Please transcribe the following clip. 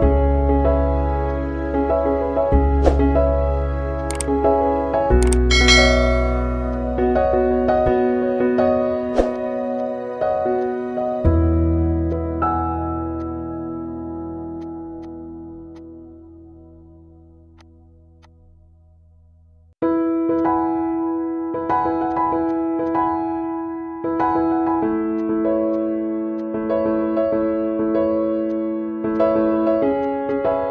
(no speech)